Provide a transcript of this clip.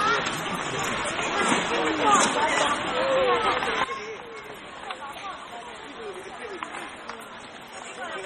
(no speech)